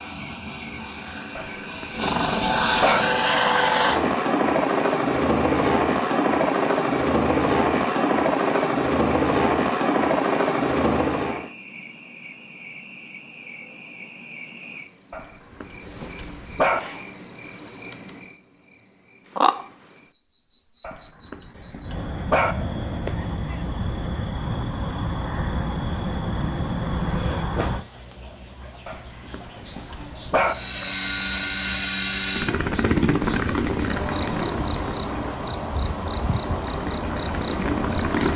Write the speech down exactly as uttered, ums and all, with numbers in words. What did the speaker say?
(no speech)